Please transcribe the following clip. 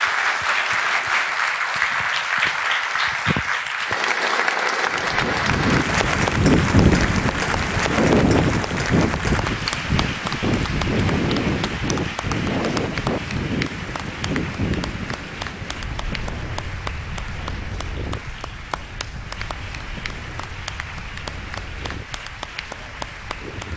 (no speech)